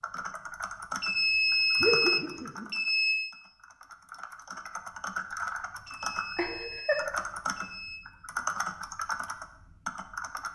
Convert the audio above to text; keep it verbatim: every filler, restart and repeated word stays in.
(no speech)